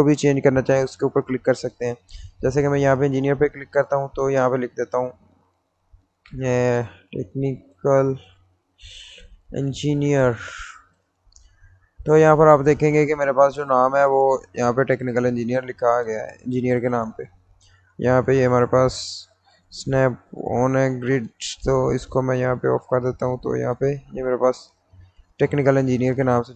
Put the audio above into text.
भी चेंज करना चाहें उसके ऊपर क्लिक कर सकते हैं। जैसे कि मैं यहाँ पे इंजीनियर पे क्लिक करता हूँ तो यहाँ पे लिख देता हूँ टेक्निकल इंजीनियर। तो यहाँ पर आप देखेंगे कि मेरे पास जो नाम है वो यहाँ पे टेक्निकल इंजीनियर लिखा गया है इंजीनियर के नाम पे। यहाँ पे ये हमारे पास स्नैप ऑन है ग्रिड, तो इसको मैं यहाँ पे ऑफ कर देता हूँ। तो यहाँ पे ये मेरे पास टेक्निकल इंजीनियर के नाम से